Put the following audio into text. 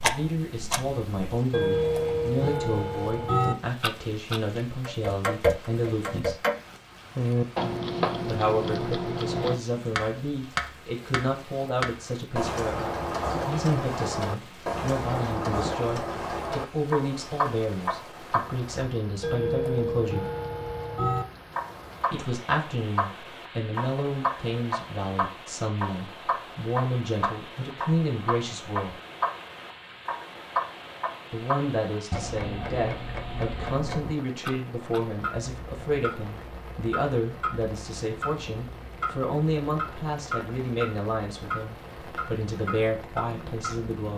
reader is told of my own belief, merely to avoid an affectation of impartiality and aloofness. But however quickly discourses of her might be, it could not hold out at such a pace forever. Reason Victus now, no body you can destroy, it overleaps all barriers, it breaks out in despite of every enclosure. It was afternoon, and the mellow Thames Valley sunlight, warm and gentle, but a clean and gracious world. The one, that is to say, Death, had constantly retreated before him as if afraid of him. The other, that is to say, Fortune, for only a month past had really made an alliance with him, but into the bare, quiet places of the globe.